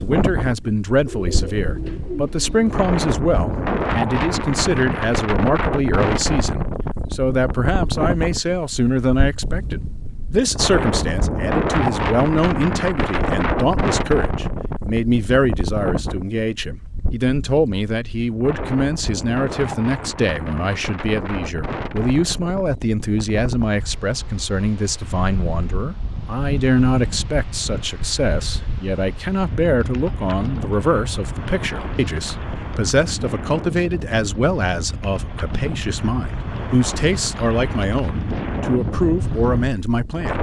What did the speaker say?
The winter has been dreadfully severe, but the spring promises well, and it is considered as a remarkably early season, so that perhaps I may sail sooner than I expected. This circumstance, added to his well-known integrity and dauntless courage, made me very desirous to engage him. He then told me that he would commence his narrative the next day when I should be at leisure. Will you smile at the enthusiasm I express concerning this divine wanderer? I dare not expect such success, yet I cannot bear to look on the reverse of the picture. Aegis, possessed of a cultivated as well as of capacious mind, whose tastes are like my own, to approve or amend my plan.